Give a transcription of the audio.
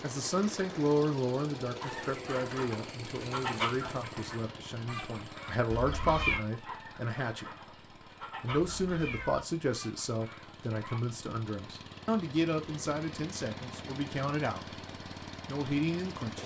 As the sun sank lower and lower, the darkness crept gradually up, until only the very top was left a shining point. I had a large pocket knife and a hatchet, and no sooner had the thought suggested itself than I commenced to undress. I found to get up inside of 10 seconds or be counted out. No hitting and clinching.